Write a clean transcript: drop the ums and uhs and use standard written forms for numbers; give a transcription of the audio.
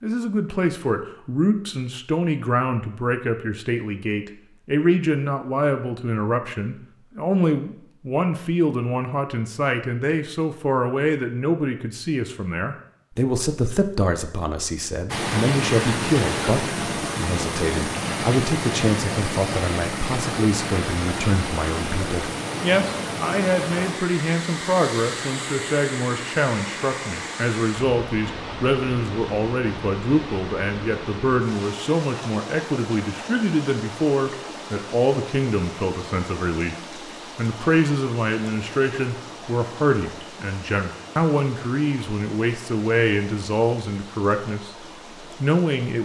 This is a good place for roots and stony ground to break up your stately gate, a region not liable to interruption, only one field and one hut in sight, and they so far away that nobody could see us from there. They will set the Thipdars upon us, he said, and then we shall be killed, but, he hesitated, I would take the chance if I thought that I might possibly escape and return to my own people. Yes, I had made pretty handsome progress when Sir Sagramor's challenge struck me. As a result, these revenues were already quadrupled, and yet the burden was so much more equitably distributed than before that all the kingdom felt a sense of relief, and the praises of my administration were hearty and generous. How one grieves when it wastes away and dissolves into correctness, knowing it